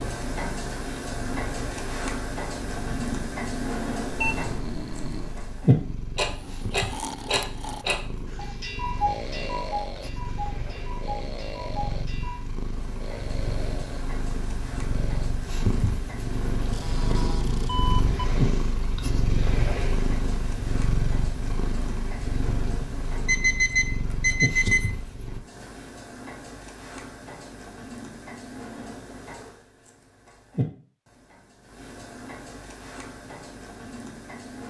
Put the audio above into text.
(no speech)